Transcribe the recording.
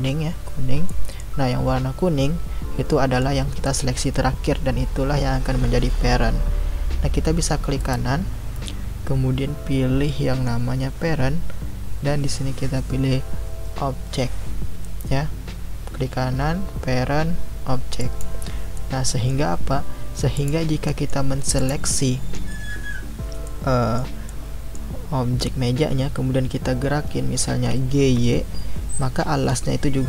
kuning ya, kuning. Nah, yang warna kuning itu adalah yang kita seleksi terakhir dan itulah yang akan menjadi parent. Nah, kita bisa klik kanan, kemudian pilih yang namanya parent dan di sini kita pilih object ya. Klik kanan, parent, object. Nah, sehingga apa? Sehingga jika kita menseleksi objek mejanya, kemudian kita gerakin misalnya GY, maka alasnya itu juga